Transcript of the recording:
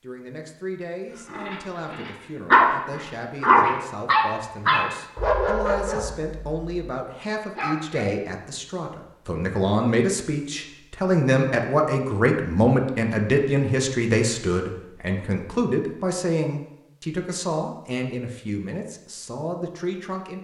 During the next 3 days, and until after the funeral at the shabby little South Boston house, Eliza spent only about half of each day at the Strata. So Nicolaon made a speech, telling them at what a great moment in Adityan history they stood, and concluded by saying, she took a saw and in a few minutes sawed the tree trunk in